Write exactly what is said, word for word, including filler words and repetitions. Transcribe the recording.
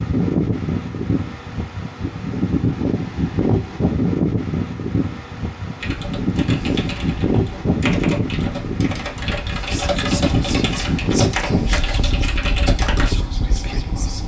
(no speech)